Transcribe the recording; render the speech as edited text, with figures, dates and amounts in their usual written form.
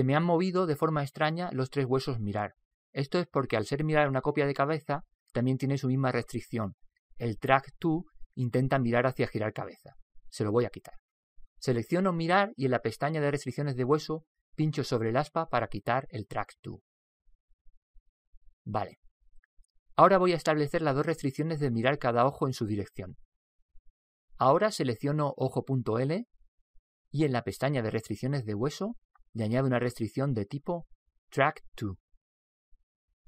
Se me han movido de forma extraña los 3 huesos mirar. Esto es porque al ser mirar una copia de cabeza, también tiene su misma restricción. El track to intenta mirar hacia girar cabeza. Se lo voy a quitar. Selecciono mirar y en la pestaña de restricciones de hueso pincho sobre el aspa para quitar el track to. Vale. Ahora voy a establecer las 2 restricciones de mirar cada ojo en su dirección. Ahora selecciono ojo.l y en la pestaña de restricciones de hueso le añado una restricción de tipo track to.